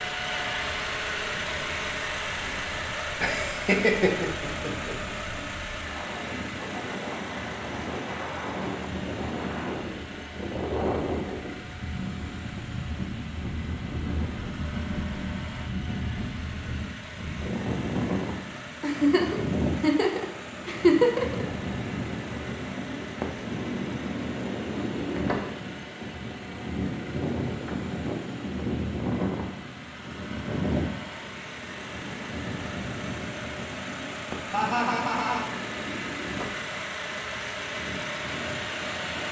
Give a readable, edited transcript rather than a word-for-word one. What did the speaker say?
(no speech)